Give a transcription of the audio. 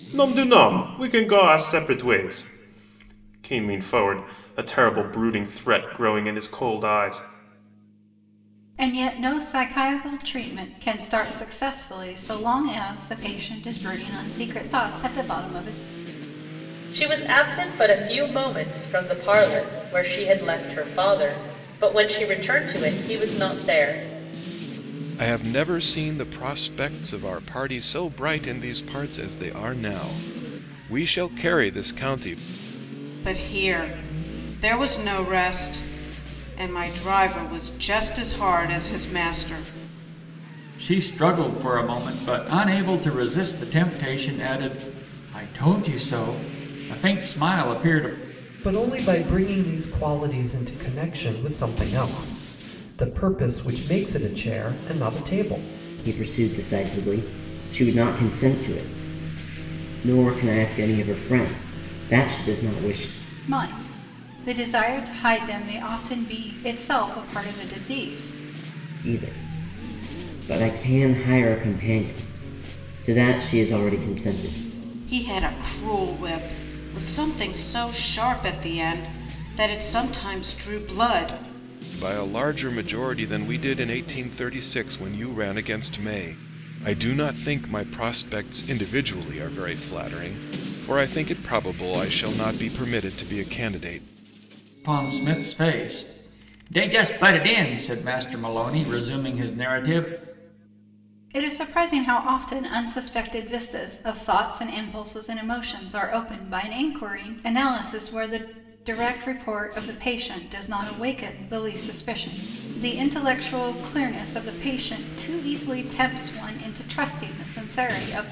Nom de nom, we can go our separate ways." Kane leaned forward, a terrible brooding threat growing in his cold eyes. And yet no psychiatrical treatment can start successfully so long as the patient is brooding on secret thoughts at the bottom of his... She was absent but a few moments from the parlor where she had left her father, but when she returned to it, he was not there. "I have never seen the prospects of our party so bright in these parts as they are now. We shall carry this county." But here, there was no rest, and my driver was just as hard as his master. She struggled for a moment, but unable to resist the temptation, added, "I told you so." A faint smile appeared. "But only by bringing these qualities into connection with something else. The purpose which makes it a chair and not a table," he pursued decisively. "She would not consent to it. Nor can I ask any of her friends. That she does not wish." Mine. The desire to hide them may often be itself a part of the disease. "Either. But I can hire a companion. To that she has already consented." He had a cruel whip, with something so sharp at the end that it sometimes drew blood. "By a larger majority than we did in 1836 when you ran against May. I do not think my prospects individually are very flattering, for I think it probable I shall not be permitted to be a candidate." Upon Smith's face. "They just butted in," said Master Maloney, resuming his narrative. It is surprising how often unsuspected vistas of thoughts and impulses and emotions are opened by an inquiring analysis where the direct report of the patient does not awaken the least suspicion. The intellectual clearness of the patient too easily tempts one into trusting the sincerity of